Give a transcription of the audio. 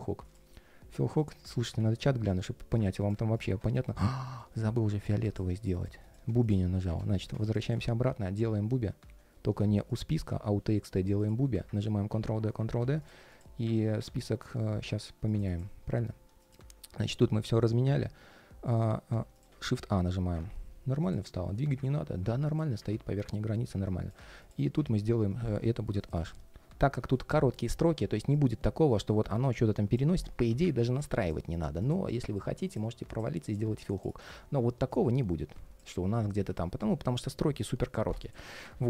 Хок. Филхок, слушайте, надо чат глянуть, чтобы понять, вам там вообще понятно. Забыл уже фиолетовый сделать. Буби не нажал. Значит, возвращаемся обратно, делаем буби. Только не у списка, а у TXT делаем буби. Нажимаем Ctrl-D, Ctrl-D. И список сейчас поменяем. Правильно? Значит, тут мы все разменяли. Shift-A нажимаем. Нормально встало. Двигать не надо. Да, нормально. Стоит по верхней границе. Нормально. И тут мы сделаем, это будет H. Так как тут короткие строки, то есть не будет такого, что вот оно что-то там переносит, по идее даже настраивать не надо. Но если вы хотите, можете провалиться и сделать филхук. Но вот такого не будет, что у нас где-то там, потому что строки супер короткие. Вот.